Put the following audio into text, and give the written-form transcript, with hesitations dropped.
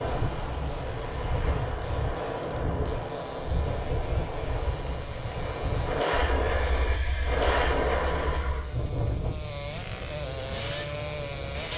(no speech)